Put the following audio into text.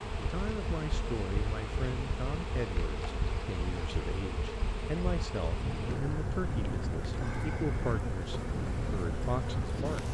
The time of my story, my friend Tom Edwards, 10 years of age, and myself were in the turkey business, equal partners, heard foxes bark